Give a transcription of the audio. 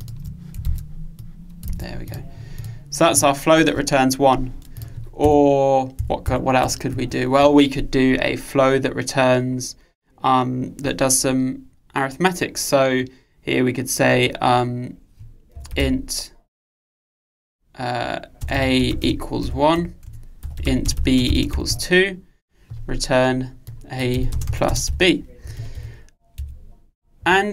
There we go. So that's our flow that returns 1. Or what else could we do? Well, we could do a flow that returns, that does some arithmetic. So here we could say int a equals 1, int b equals 2, return a plus b. And